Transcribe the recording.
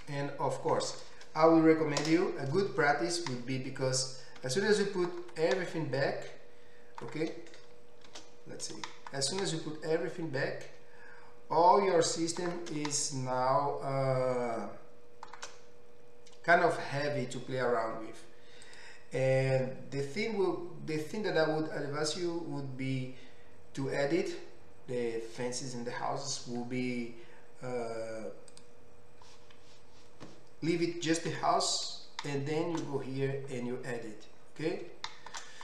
And of course, I will recommend you a good practice would be, because as soon as you put everything back, okay, let's see, as soon as you put everything back, all your system is now kind of heavy to play around with. And the thing that I would advise you would be to edit the fences in the houses, will be leave it just the house, and then you go here and you edit, okay?